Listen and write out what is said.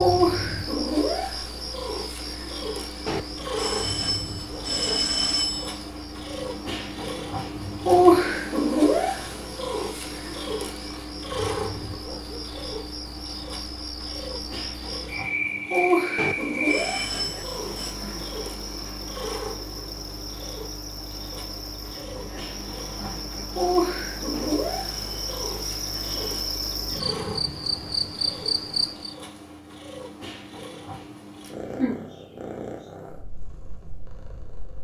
(no speech)